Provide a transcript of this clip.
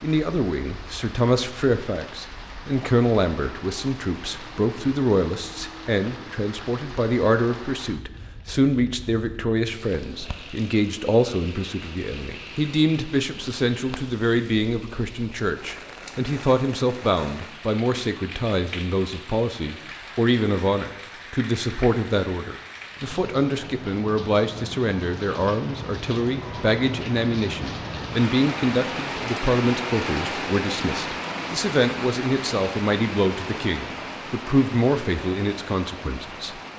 In the other wing, Sir Thomas Fairfax and Colonel Lambert, with some troops, broke through the Royalists, and, transported by the ardour of pursuit, soon reached their victorious friends, engaged also in pursuit of the enemy. He deemed bishops essential to the very being of a Christian church, and he thought himself bound, by more sacred ties than those of policy, or even of honour, to the support of that order. The foot under Skippon were obliged to surrender their arms, artillery, baggage, and ammunition, and being conducted to the Parliament quarters, were dismissed. This event was in itself a mighty blow to the king, but proved more fatal in its consequences.